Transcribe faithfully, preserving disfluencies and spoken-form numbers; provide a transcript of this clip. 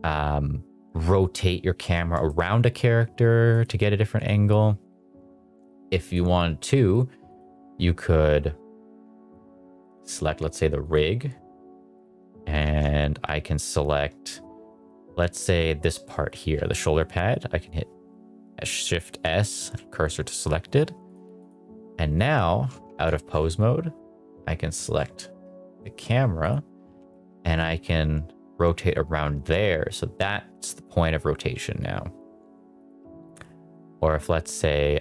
um, rotate your camera around a character to get a different angle. If you want to, you could select, let's say, the rig, and I can select, let's say, this part here, the shoulder pad. I can hit Shift S, cursor to selected. And now, out of pose mode, I can select the camera and I can rotate around there. So that's the point of rotation now. Or if, let's say,